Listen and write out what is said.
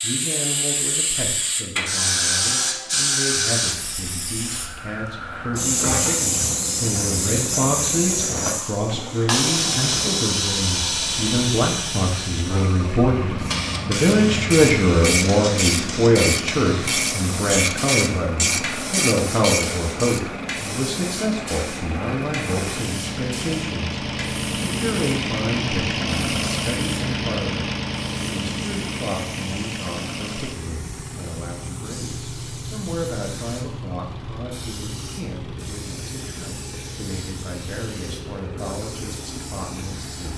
These animals were the pets of the farm, and they habits with geese, cats, turkeys, and chickens. There were red foxes, crossbreeds, and silverbreeds. Even black foxes were reported. The village treasurer wore a coiled shirt and brass collar buttons. No collar or coat. It was successful beyond my hopes and expectations. During fine pictures, studies and parlors, the clock moved on particularly and allowed to graze. Somewhere about 5 o'clock, paused to the camp with the situation created by various ornithologists, botanists, and